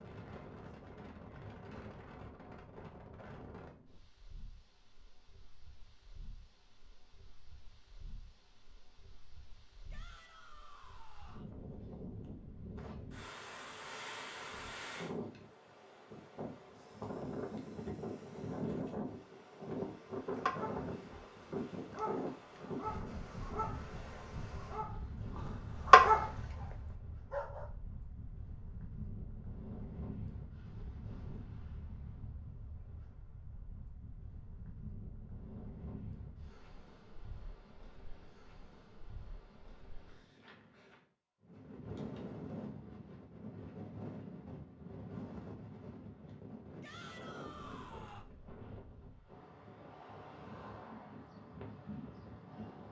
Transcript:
(no speech)